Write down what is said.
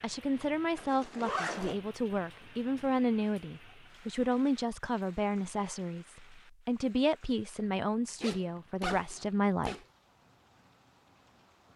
I should consider myself lucky to be able to work, even for an annuity, which would only just cover bare necessaries, and to be at peace in my own studio for the rest of my life.